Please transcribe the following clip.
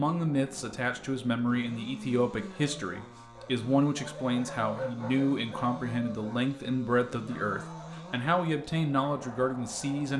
Among the myths attached to his memory in the Ethiopic history is one which explains how he knew and comprehended the length and breadth of the earth, and how he obtained knowledge regarding the seas and